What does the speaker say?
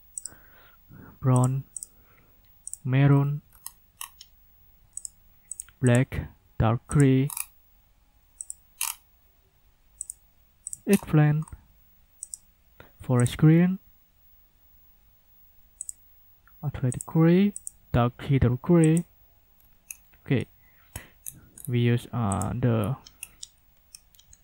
brown, maroon, black, dark gray, eggplant, forest green, athletic gray, dark heather gray. Okay, we use the